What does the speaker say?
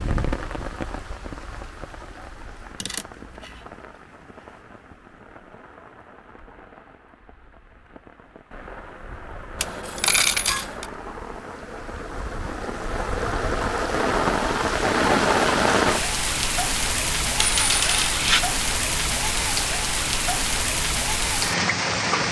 (no speech)